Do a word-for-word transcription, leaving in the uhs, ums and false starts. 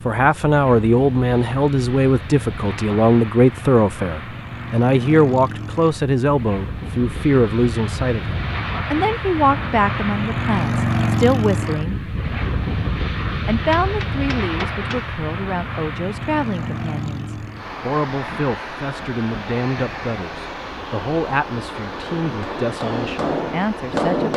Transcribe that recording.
For half an hour the old man held his way with difficulty along the great thoroughfare, and I here walked close at his elbow through fear of losing sight of him. And then he walked back among the plants, still whistling, and found the three leaves which were curled around Ojo's traveling companions. Horrible filth festered in the dammed-up gutters. The whole atmosphere teemed with desolation. Ants are such a